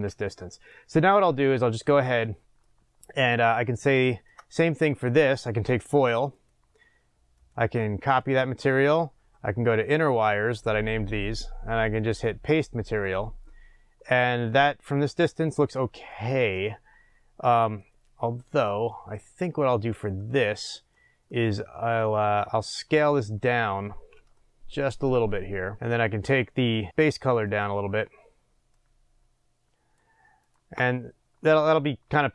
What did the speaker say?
this distance. So now what I'll do is I'll just go ahead and I can say same thing for this. I can take foil, I can copy that material, I can go to inner wires that I named these, and I can just hit paste material, and that from this distance looks okay. Although I think what I'll do for this is I'll scale this down just a little bit here, and then I can take the base color down a little bit, and that'll be kind of